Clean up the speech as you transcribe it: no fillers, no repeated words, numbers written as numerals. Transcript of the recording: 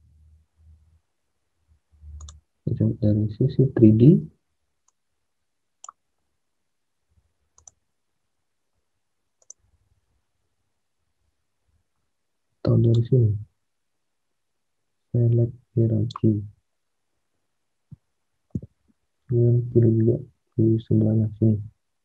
Dari sisi 3D, atau dari sini, select hierarchy, kemudian pilih juga di sebelahnya sini.